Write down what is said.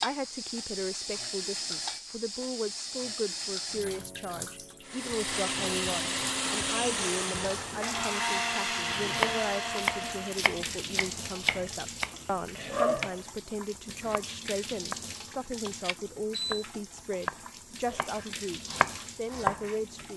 I had to keep at a respectful distance, for the bull was still good for a furious charge, even with Jock hanging on, and eyed me in the most unpromising fashion whenever I attempted to head it off or even to come close up. John sometimes pretended to charge straight in, stopping himself with all 4 feet spread, just out of reach. Then, like a red streak,